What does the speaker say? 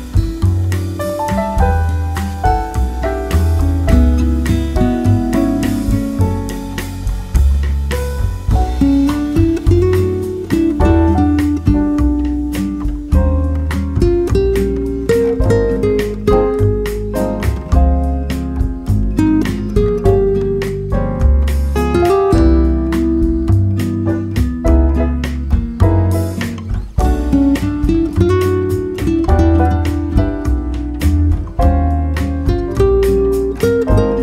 (no speech)